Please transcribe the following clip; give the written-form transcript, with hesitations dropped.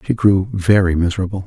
She grew very miserable.